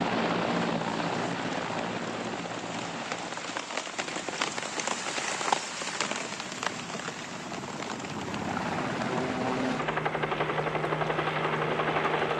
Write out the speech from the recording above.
(no speech)